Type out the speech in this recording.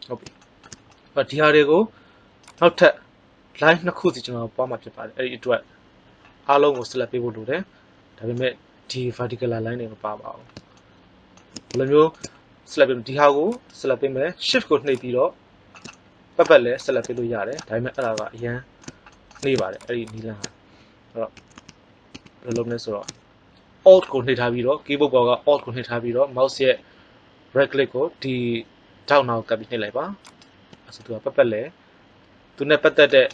ဟုတ်ပြီဒီဟာတွေကိုနောက်ထပ် line နှစ်ခုစီကျွန်တော်ပွားမှာဖြစ်ပါတယ်အဲ့ဒီအတွက်အားလုံးကို select ပေးဖို့လိုတယ်ဒါပေမဲ့ဒီ vertical line တွေမပါပါဘူးဘယ်လိုမျိုး select ပေးဒီဟာကို select ပေးမယ် shift ကိုနှိပ်ပြီးတော့ပတ်လဲ select ပေးလို့ရတယ်ဒါပေမဲ့အဲ့ဒါကအရန်နှိပ်ပါတယ်အဲ့ဒီနီလန်းဟာအဲ့တော့ဘယ်လိုလုပ်လဲဆိုတော့ alt ကိုနှိပ်ထားပြီးတော့ keyboard ပေါ်က alt ကိုနှိပ်ထားပြီးတော့ mouse ရဲ့ right click ကိုဒီထောက်နောက်ကပ်ပြီးနှိပ်လိုက်ပါအဲ့ဆိုသူကပတ်လဲသူနဲ့ပတ်သက်တဲ့